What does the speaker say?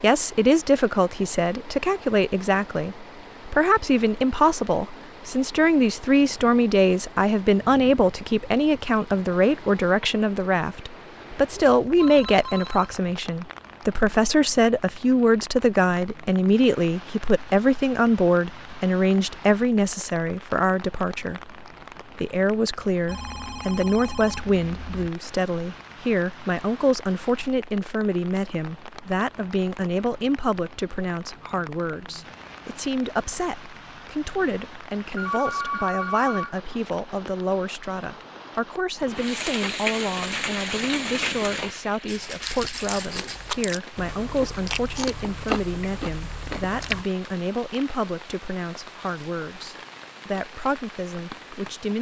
Yes, it is difficult, he said, to calculate exactly. Perhaps even impossible, since during these 3 stormy days I have been unable to keep any account of the rate or direction of the raft. But still, we may get an approximation. The professor said a few words to the guide, and immediately he put everything on board and arranged every necessary for our departure. The air was clear, and the northwest wind blew steadily. Here, my uncle's unfortunate infirmity met him, that of being unable in public to pronounce hard words. It seemed upset, contorted, and convulsed by a violent upheaval of the lower strata. Our course has been the same all along, and I believe this shore is southeast of Port Gräuben. Here, my uncle's unfortunate infirmity met him, that of being unable in public to pronounce hard words. That prognathism which diminishes